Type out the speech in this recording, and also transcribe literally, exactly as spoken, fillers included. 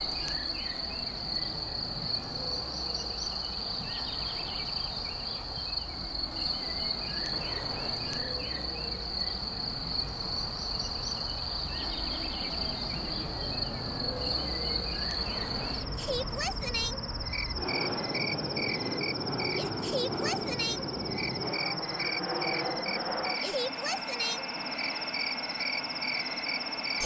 Keep listening. Keep listening. Keep listening.